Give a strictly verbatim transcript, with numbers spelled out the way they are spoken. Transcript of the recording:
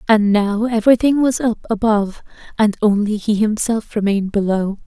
And now everything was up above, and only he himself remained below.